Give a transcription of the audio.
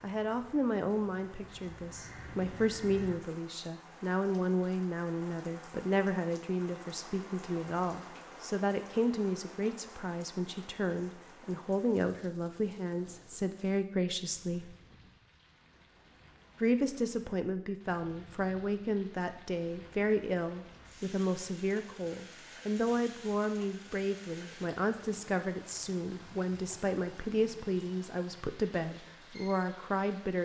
I had often in my own mind pictured this, my first meeting with Alicia, now in one way, now in another, but never had I dreamed of her speaking to me at all, so that it came to me as a great surprise when she turned, and holding out her lovely hands, said very graciously, "Grievous disappointment befell me, for I awakened that day very ill, with a most severe cold, and though I bore me bravely, my aunts discovered it soon, when, despite my piteous pleadings, I was put to bed, where I cried bitterly.